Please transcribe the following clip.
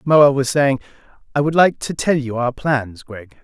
Moa was saying, "I would like to tell you our plans, Greg."